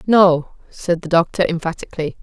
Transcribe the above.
"No," said the doctor emphatically.